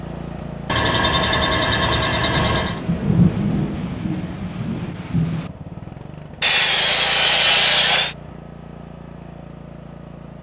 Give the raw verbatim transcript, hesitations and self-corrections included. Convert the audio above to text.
(no speech)